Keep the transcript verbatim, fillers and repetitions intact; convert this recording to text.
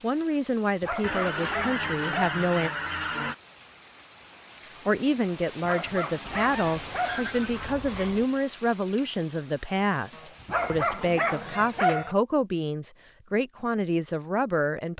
One reason why the people of this country have no animals or even get large herds of cattle has been because of the numerous revolutions of the past. Noticed bags of coffee and cocoa beans, great quantities of rubber, and